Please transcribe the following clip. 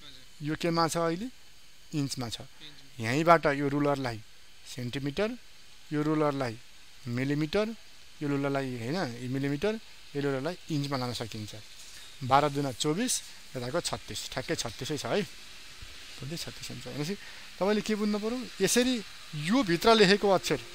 यो केमा छ अहिले इन्चमा छ यहीबाट यो रुलरलाई सेन्टिमिटर यो रुलरलाई मिलिमिटर यो रुलरलाई हैन मिलिमिटर यो रुलरलाई इन्चमा लान सकिन्छ 12 दुना 24 यताको 36 ठ्याक्कै 36 छ है पुरै 36 हुन्छ भनेपछि तपाईले के बुझ्नु पर्यो यसरी यो भित्र लेखेको अक्षर